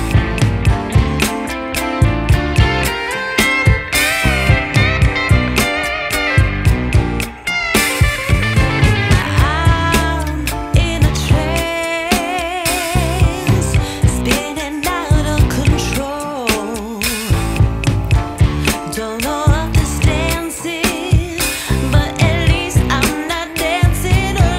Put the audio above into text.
(no speech)